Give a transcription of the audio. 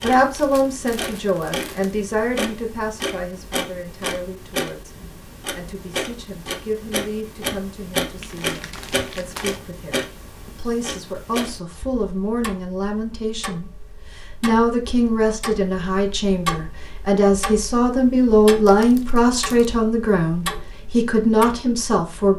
But Absalom sent to Joab, and desired him to pacify his father entirely towards him, and to beseech him to give him leave to come to him to see him, and speak with him. The places were also full of mourning and lamentation. Now the king rested in a high chamber, and as he saw them below lying prostrate on the ground, he could not himself forbear